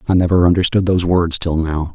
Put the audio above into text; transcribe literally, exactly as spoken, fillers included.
I never understood those words till now.